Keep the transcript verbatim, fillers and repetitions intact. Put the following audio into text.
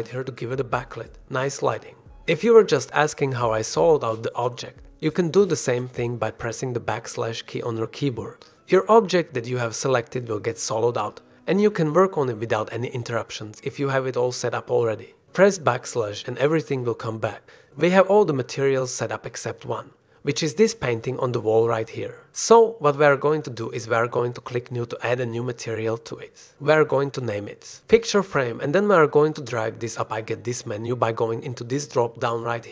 here to give it a backlit, nice lighting. If you were just asking how I sorted out the object, you can do the same thing by pressing the backslash key on your keyboard. Your object that you have selected will get soloed out, and you can work on it without any interruptions if you have it all set up already. Press backslash and everything will come back. We have all the materials set up except one, which is this painting on the wall right here. So what we are going to do is we are going to click new to add a new material to it. We are going to name it picture frame, and then we are going to drag this up. I get this menu by going into this drop down right here.